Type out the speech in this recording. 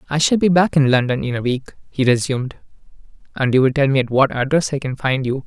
"I shall be back in London in a week," he resumed, "and you will tell me at what address I can find you